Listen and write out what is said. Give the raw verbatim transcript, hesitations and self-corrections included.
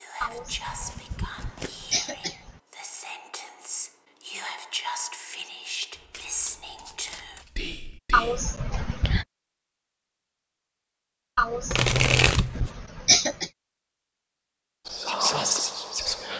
You have just begun hearing the sentence you have just finished listening to. D. D. Aus. Aus.